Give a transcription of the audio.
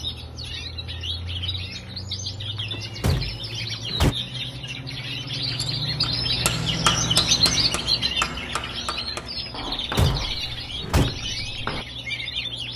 (no speech)